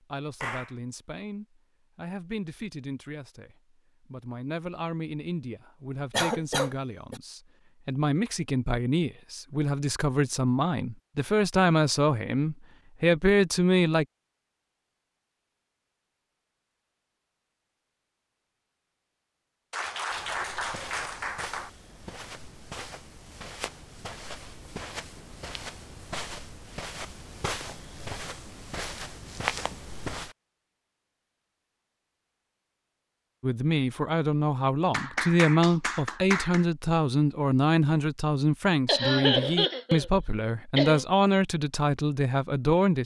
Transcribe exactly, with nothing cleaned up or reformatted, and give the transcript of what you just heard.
I lost a battle in Spain. I have been defeated in Trieste. But my naval army in India will have taken some galleons, and my Mexican pioneers will have discovered some mine. The first time I saw him, he appeared to me like with me for I don't know how long, to the amount of eight hundred thousand or nine hundred thousand francs during the year is popular, and as honor to the title they have adorned it